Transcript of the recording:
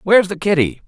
Where's the kitty?